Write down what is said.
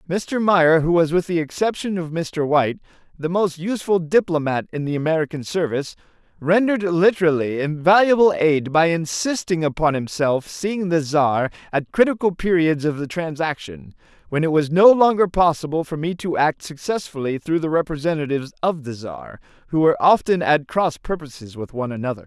Mr. Meyer, who was, with the exception of Mr. White, the most useful diplomat in the American service, rendered literally invaluable aid by insisting upon himself seeing the Tsar at critical periods of the transaction, when it was no longer possible for me to act successfully through the representatives of the Tsar, who were often at cross purposes with one another.